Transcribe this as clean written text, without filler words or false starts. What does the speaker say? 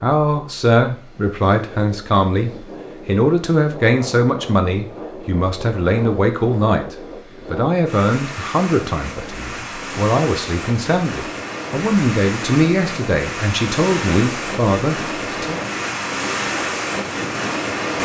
"Ah, sir," replied Hans calmly, "in order to have gained so much money, you must have lain awake all night. But I have earned 100 times better yet, while I was sleeping soundly. A woman gave it to me yesterday, and she told me, father, to tell."